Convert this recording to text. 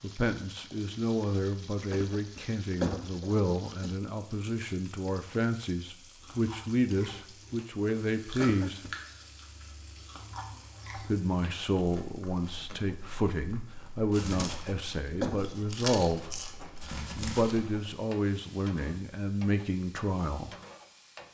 Repentance is no other but a recanting of the will and an opposition to our fancies, which lead us which way they please. Could my soul once take footing, I would not essay, but resolve. But it is always learning and making trial.